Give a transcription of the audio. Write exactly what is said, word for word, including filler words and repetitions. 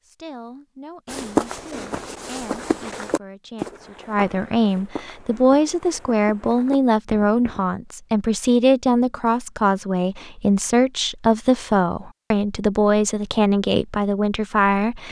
Still, no aim was here, and, eager for a chance to try their aim, the boys of the square boldly left their own haunts and proceeded down the cross causeway in search of the foe. To the boys of the Canongate by the winter fire,